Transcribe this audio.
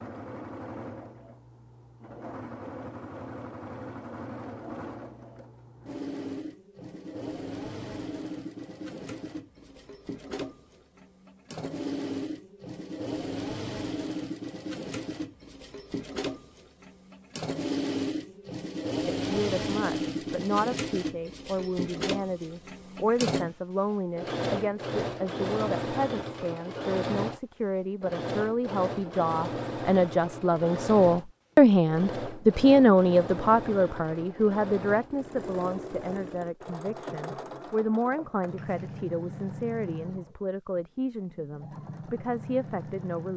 Made of much, but not of toothache or wounded vanity, or the sense of loneliness, against which, as the world at present stands, there is no security but a thoroughly healthy jaw and a just loving soul. On the other hand, the Piagnoni of the popular party, who had the directness that belongs to energetic conviction, were the more inclined to credit Tito with sincerity in his political adhesion to them, because he affected no